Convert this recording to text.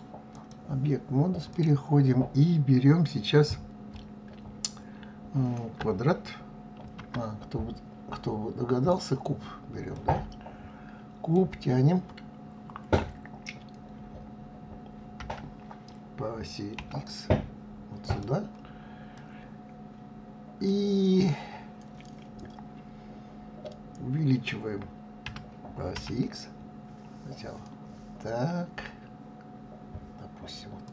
Объект модус переходим и берем сейчас квадрат. Кто догадался, куб берем, да? Куб тянем по оси X вот сюда. И увеличиваем по оси X сначала. Так, допустим,